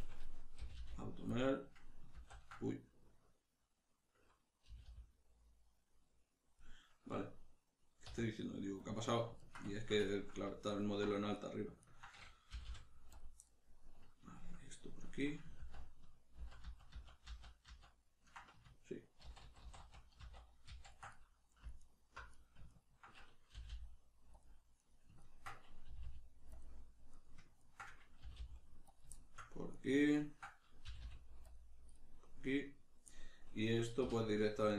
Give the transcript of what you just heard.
abandonar. Uy. Vale. ¿Qué estoy diciendo? Digo, ¿qué ha pasado? Y es que, claro, está el modelo en alta arriba. Vale, esto por aquí. Sí. Por aquí. Aquí. Y esto pues directamente